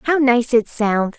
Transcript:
How nice it sounds.